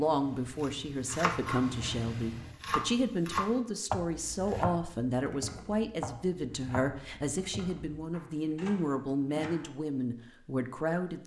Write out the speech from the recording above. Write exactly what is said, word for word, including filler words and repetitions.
long before she herself had come to Shelby, but she had been told the story so often that it was quite as vivid to her as if she had been one of the innumerable men and women who had crowded